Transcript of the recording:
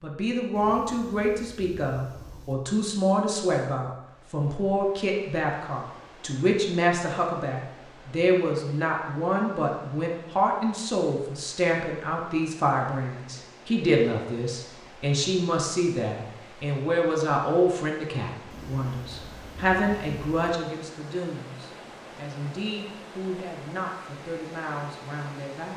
But be the wrong too great to speak of, or too small to sweat about, from poor Kit Babcock to rich Master Huckaback, there was not one but went heart and soul for stamping out these firebrands. He did love this, and she must see that. And where was our old friend the cat? Wonders, having a grudge against the Dunes, as indeed who had not for 30 miles round their back.